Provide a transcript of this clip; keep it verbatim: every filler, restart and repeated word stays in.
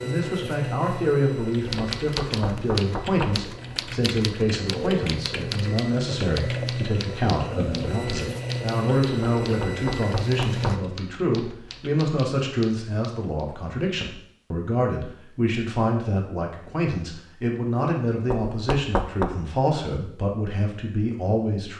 In this respect, our theory of belief must differ from our theory of acquaintance, since in the case of acquaintance, it is not necessary to take account of an opposite. Now, in order to know whether two propositions can both be true, we must know such truths as the law of contradiction. Regarded, we should find that, like acquaintance, it would not admit of the opposition of truth and falsehood, but would have to be always true.